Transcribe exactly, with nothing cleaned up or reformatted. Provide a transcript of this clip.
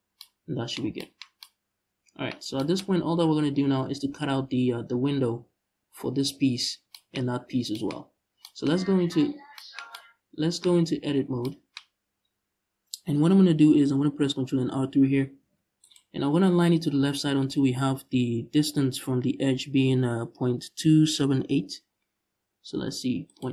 And that should be good. All right, so at this point, all that we're going to do now is to cut out the uh, the window for this piece and that piece as well. So let's go into let's go into edit mode. And what I'm going to do is I'm going to press Control and R through here, and I'm going to align it to the left side until we have the distance from the edge being uh, zero point two seven eight. So let's see,